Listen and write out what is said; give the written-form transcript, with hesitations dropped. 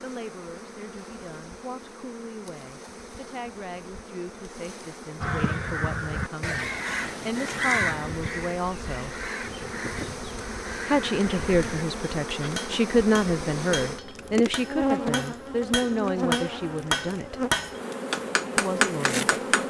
The laborers, their duty done, walked coolly away. The tag rag withdrew to a safe distance, waiting for what might come next. And Miss Carlyle moved away also. Had she interfered for his protection, she could not have been heard. And if she could have been, there's no knowing whether she would have done it. He was a lawyer.